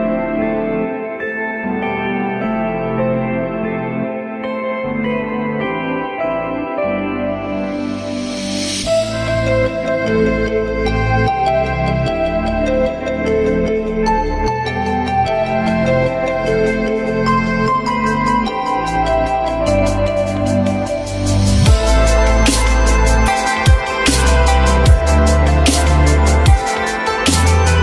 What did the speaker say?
(no speech)